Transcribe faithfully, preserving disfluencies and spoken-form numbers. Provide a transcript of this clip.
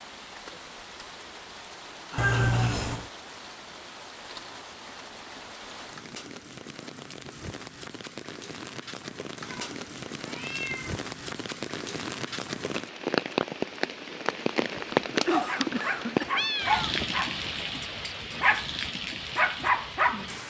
(no speech)